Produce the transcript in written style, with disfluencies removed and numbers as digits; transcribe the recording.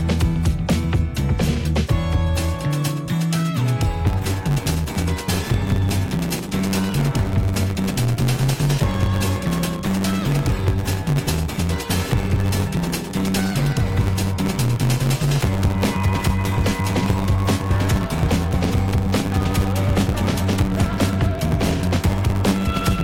(no speech)